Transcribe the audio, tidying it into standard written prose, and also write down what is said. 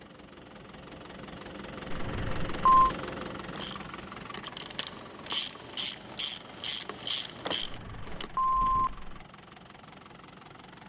(no speech)